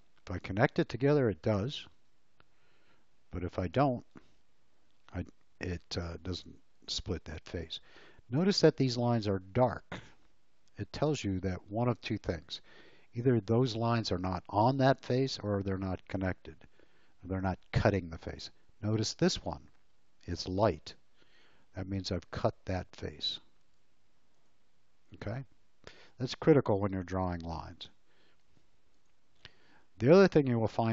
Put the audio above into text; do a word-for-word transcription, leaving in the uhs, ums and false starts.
If I connect it together, it does. But if I don't, I, it uh, doesn't split that phase. Notice that these lines are dark. It tells you that one of two things. Either those lines are not on that face or they're not connected. They're not cutting the face. Notice this one is light. That means I've cut that face. Okay? That's critical when you're drawing lines. The other thing you will find